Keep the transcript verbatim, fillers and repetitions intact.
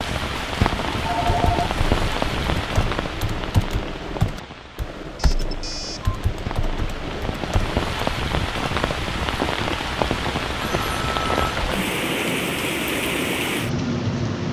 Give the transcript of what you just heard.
(no speech)